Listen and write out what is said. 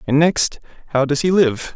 And next, how does he live?